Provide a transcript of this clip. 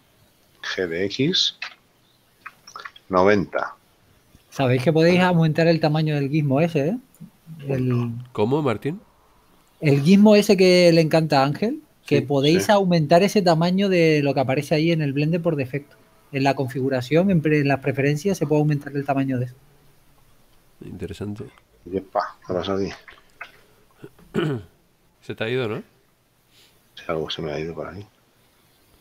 G de X 90. Sabéis que podéis aumentar el tamaño del gizmo ese, ¿eh? ¿Cómo, Martín? El gizmo ese que le encanta a Ángel, que podéis aumentar ese tamaño de lo que aparece ahí en el Blender por defecto. En la configuración, en las preferencias, se puede aumentar el tamaño de eso. Interesante. Yepa, ¿qué pasa aquí? Se te ha ido, ¿no? Sí, algo se me ha ido por ahí.